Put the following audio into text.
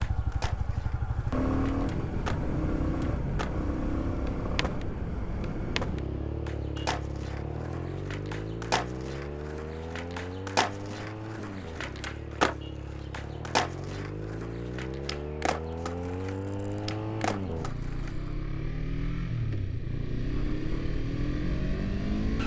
(no speech)